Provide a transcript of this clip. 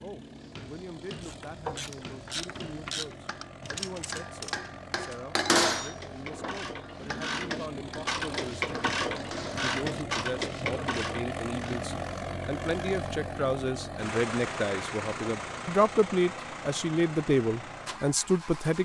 Oh, William did look back at me in those beautiful new clothes. Everyone said so. Sarah, he was cold, but it had been found impossible to restore. To those who possessed popular pink and eagles, and plenty of check trousers and red neckties were hopping up. She dropped the plate as she laid the table and stood pathetic.